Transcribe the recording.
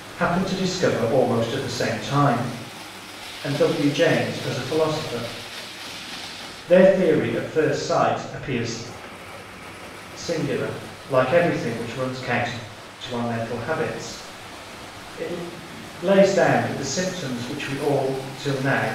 happened to discover almost at the same time, and W. James as a philosopher. Their theory at first sight appears singular, like everything which runs counter to our mental habits. It lays down the symptoms which we all, till now,